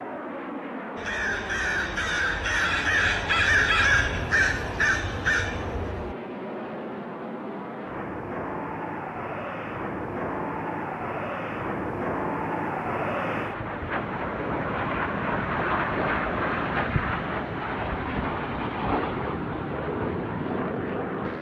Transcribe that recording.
(no speech)